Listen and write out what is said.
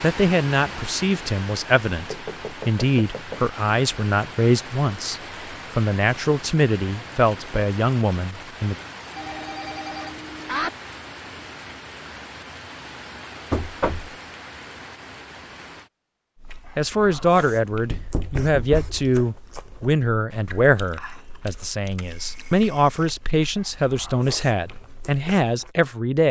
That they had not perceived him was evident. Indeed, her eyes were not raised once, from the natural timidity felt by a young woman in the As for his daughter, Edward, you have yet to win her and wear her, as the saying is. Many offers Patience Heatherstone has had, and has every day.